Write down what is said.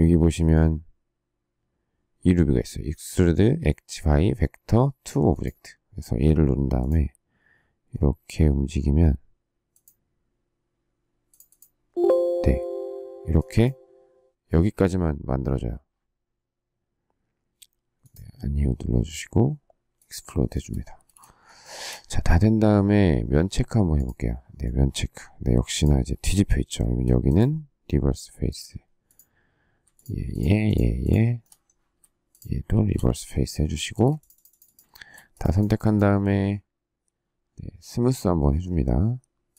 여기 보시면 이 루비가 있어요. extrude x, y, vector to object. 그래서 얘를 누른 다음에 이렇게 움직이면 네, 이렇게 여기까지만 만들어져요. 네, 아니요 눌러주시고 익스플로드 해줍니다. 자, 다 된 다음에 면 체크 한번 해볼게요. 네, 면 체크. 네, 역시나 이제 뒤집혀 있죠. 그러면 여기는 리버스 페이스. 얘도 리버스 페이스 해주시고, 다 선택한 다음에 네, 스무스 한번 해줍니다.